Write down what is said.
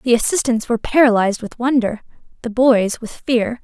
The assistants were paralyzed with wonder, the boys with fear.